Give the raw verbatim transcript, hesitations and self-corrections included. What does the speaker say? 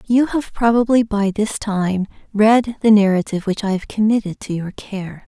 You have probably by this time read the narrative which I have committed to your care.